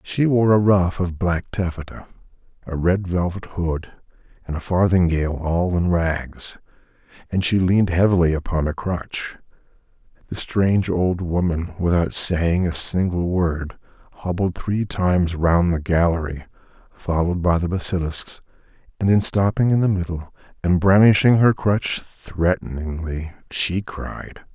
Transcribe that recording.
She wore a ruff of black taffeta, a red velvet hood, and a farthingale all in rags, and she leaned heavily upon a crutch. The strange old woman, without saying a single word, hobbled 3 times round the gallery, followed by the basilisks, and then stopping in the middle and brandishing her crutch threateningly, she cried,